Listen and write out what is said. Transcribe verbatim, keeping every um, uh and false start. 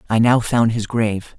I now found his grave.